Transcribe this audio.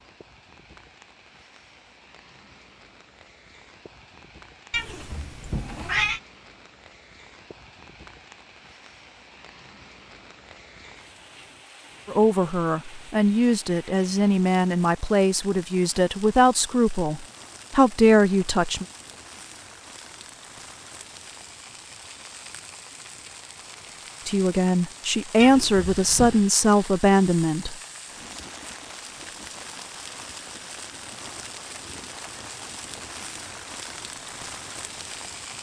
Over her and used it as any man in my place would have used it without scruple. How dare you touch me? To you again, she answered with a sudden self-abandonment.